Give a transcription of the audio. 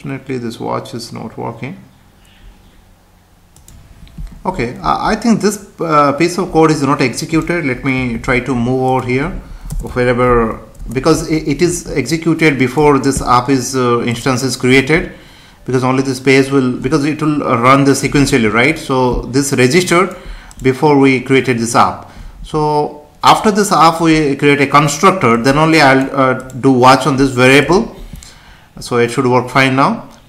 Definitely this watch is not working. Okay, I think this piece of code is not executed. Let me try to move over here wherever, because it is executed before this app is instance is created, because only this page will, because it will run the sequentially, right? So this registered before we created this app. So after this app we create a constructor, then only I'll do watch on this variable. So it should work fine now.